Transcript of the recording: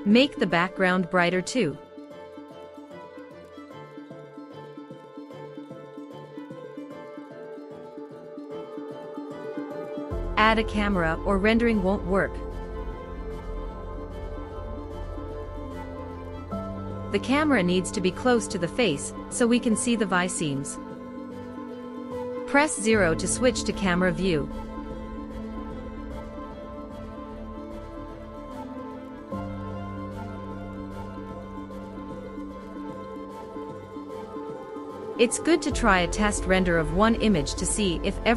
Make the background brighter too. Add a camera or rendering won't work. The camera needs to be close to the face, so we can see the V-seams. Press 0 to switch to camera view. It's good to try a test render of one image to see if